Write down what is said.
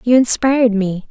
You inspired me.